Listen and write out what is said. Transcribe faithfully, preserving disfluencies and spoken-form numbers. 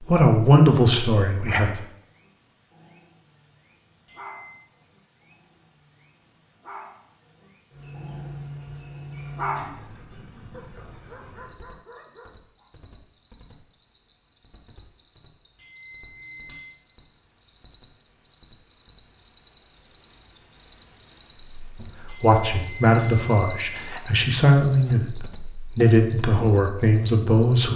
What a wonderful story we have. Watching Madame Defarge as she silently knitted, knitted into her work names of those who